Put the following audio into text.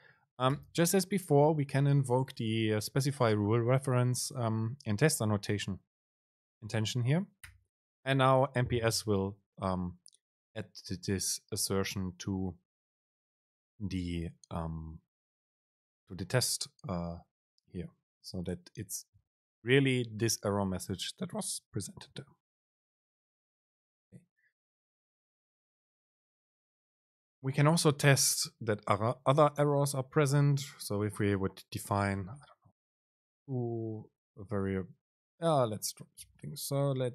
Just as before, we can invoke the specify rule reference and test annotation intention here. And now MPS will add this assertion to the test here, so that it's really this error message that was presented there. Okay. We can also test that other errors are present. So if we would define, I don't know, let's drop things. So let's